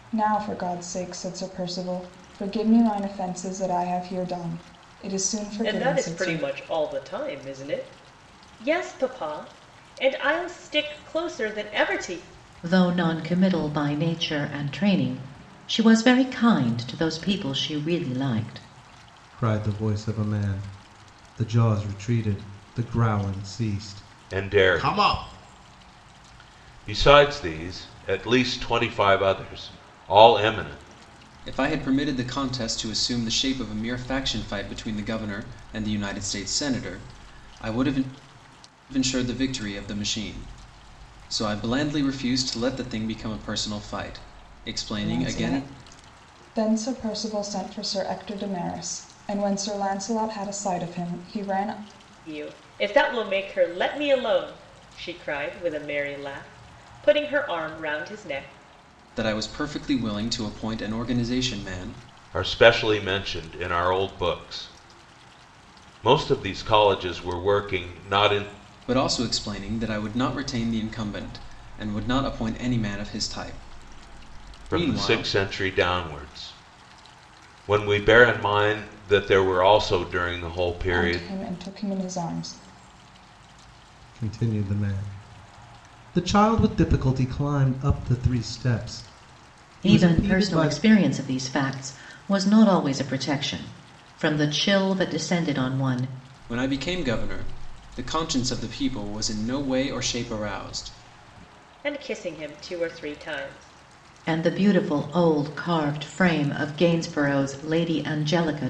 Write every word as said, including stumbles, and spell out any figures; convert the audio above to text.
Now, for God's sake, said Sir Percival, forgive me mine offences that I have here done. It is soon forgiven, And that is pretty Sir. much all the time, isn't it? Yes, Papa, and I'll stick closer than ever to you. Though non-committal by nature and training, she was very kind to those people she really liked. Cried the voice of a man. The jaws retreated, the growling ceased. And dared. Come up! Besides these, at least twenty-five others, all eminent. If I had permitted the contest to assume the shape of a mere faction fight between the governor and the United States senator, I would have ensured the victory of the machine. So I blandly refused to let the thing become a personal fight, explaining again... Then Sir Percival sent for Sir Ector de Maris, and when Sir Lancelot had a sight of him, he ran up. You, if that will make her let me alone, she cried with a merry laugh, putting her arm round his neck. That I was perfectly willing to appoint an organization man. Are specially mentioned in our old books. Most of these colleges were working not in... But also explaining that I would not retain the incumbent, and would not appoint any man of his type. From Meanwhile, the sixth century downwards. When we bear in mind that there were also during the whole period... him and took him in his arms. Continued the man. The child with difficulty climbed up the three steps. Even personal experience of these facts was not always a protection from the chill that descended on one. When I became governor, the conscience of the people was in no way or shape aroused. And kissing him two or three times. And the beautiful old carved frame of Gainsborough's Lady Angelica